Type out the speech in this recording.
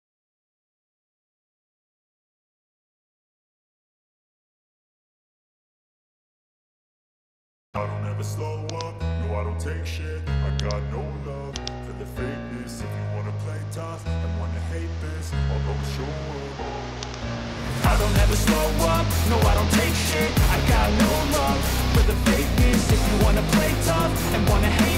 I don't ever slow up, no I don't take shit. I got no love for the fakeness. If you wanna play tough and wanna hate this, I'll go show up. I don't ever slow up, no I don't take shit. I got no love for the fakeness. If you wanna play tough and wanna hate